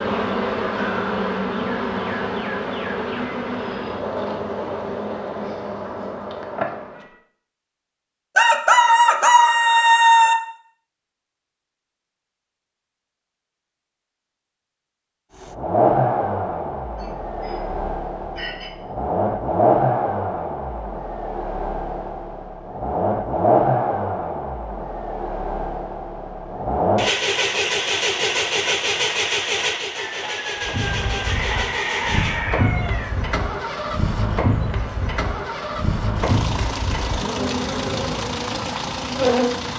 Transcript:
(no speech)